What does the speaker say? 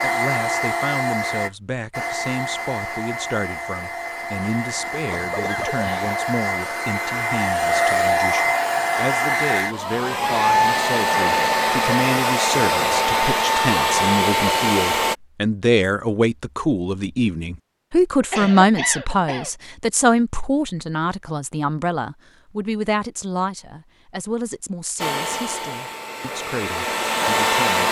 At last they found themselves back at the same spot they had started from, and in despair they returned once more with empty hands to the magician. As the day was very hot and sultry, he commanded his servants to pitch tents in the open field, and there await the cool of the evening. Who could for a moment suppose that so important an article as the umbrella would be without its lighter as well as its more serious history? Its cradle,